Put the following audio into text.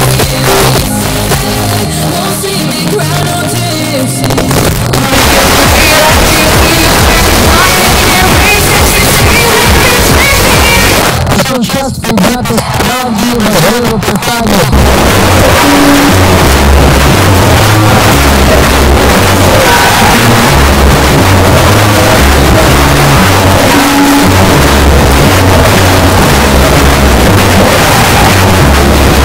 Сейчас ребята справедливо его пытали.